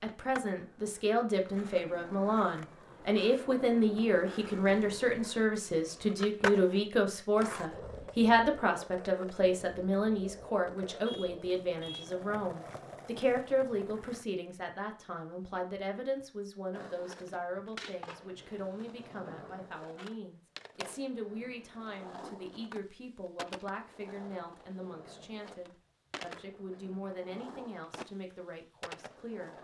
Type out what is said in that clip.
At present, the scale dipped in favor of Milan, and if within the year he could render certain services to Duke Ludovico Sforza, he had the prospect of a place at the Milanese court which outweighed the advantages of Rome. The character of legal proceedings at that time implied that evidence was one of those desirable things which could only be come at by foul means. It seemed a weary time to the eager people while the black figure knelt and the monks chanted. The subject would do more than anything else to make the right course clear.